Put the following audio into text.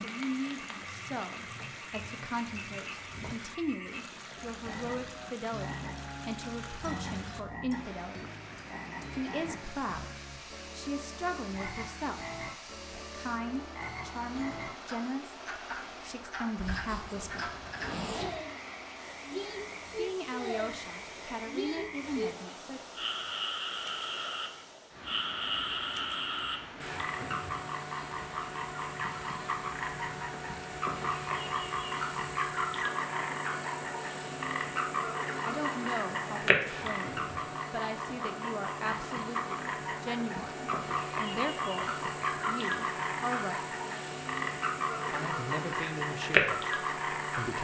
So, as to contemplate continually your heroic fidelity, and to reproach him for infidelity. He is proud. She is struggling with herself. Kind, charming, generous, she exclaimed in a half-whisper. Seeing Alyosha, Katerina Ivanovna said, I don't know how to explain it, but I see that you are absolutely genuine, and therefore, you are right. I have never been in a shipwreck, and